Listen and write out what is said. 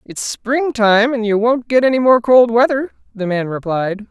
It's springtime and you won't get any more cold weather, the man replied.